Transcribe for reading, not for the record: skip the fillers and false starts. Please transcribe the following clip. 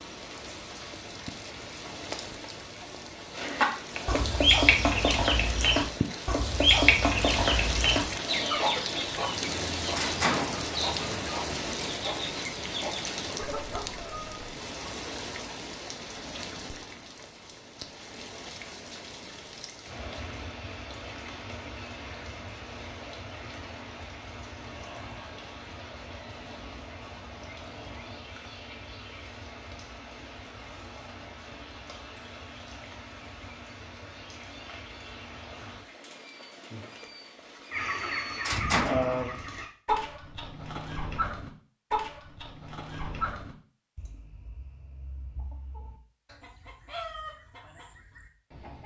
(no speech)